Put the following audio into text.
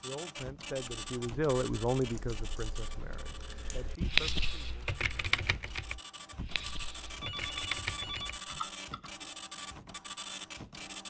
The old prince said that if he was ill, it was only because of Princess Mary. That she purposely...